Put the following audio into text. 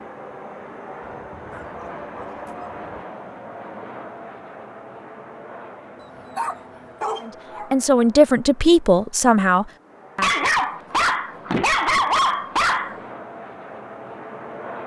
And so indifferent to people, somehow.